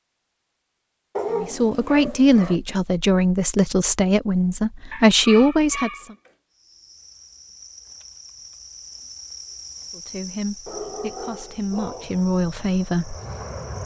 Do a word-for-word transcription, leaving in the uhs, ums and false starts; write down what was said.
We saw a great deal of each other during this little stay at Windsor, as she always had something to him. It cost him much in royal favour.